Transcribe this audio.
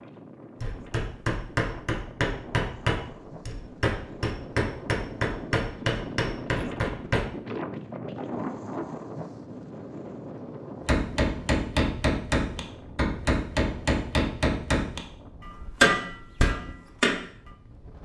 (no speech)